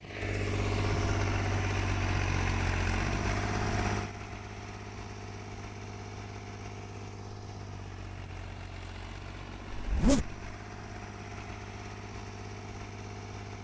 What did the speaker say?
(no speech)